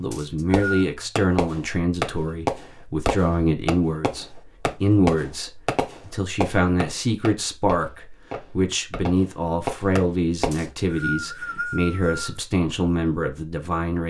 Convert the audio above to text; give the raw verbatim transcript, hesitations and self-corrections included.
that was merely external and transitory, withdrawing it inwards, inwards, until she found that secret spark which, beneath all frailties and activities, made her a substantial member of the divine race.